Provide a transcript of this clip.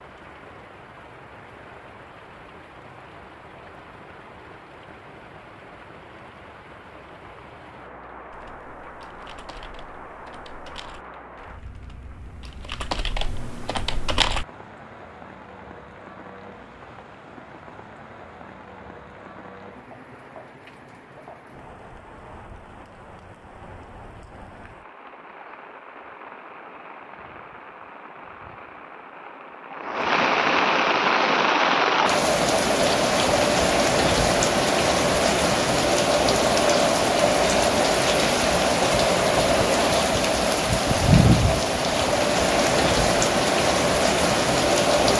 (no speech)